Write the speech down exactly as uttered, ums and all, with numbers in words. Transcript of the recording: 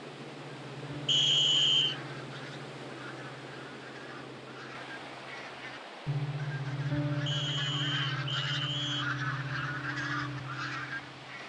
(no speech)